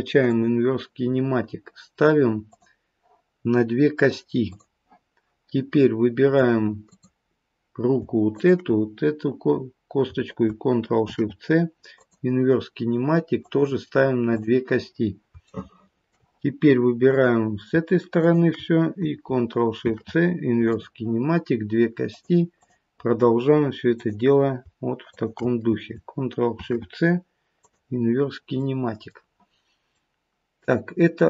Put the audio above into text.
Включаем инверс кинематик. Ставим на 2 кости. Теперь выбираем руку вот эту косточку и Ctrl-Shift-C. Инверс кинематик тоже ставим на 2 кости. Теперь выбираем с этой стороны все и Ctrl-Shift-C. Инверс кинематик, 2 кости. Продолжаем все это дело вот в таком духе. Ctrl-Shift-C. Инверс кинематик. Так, это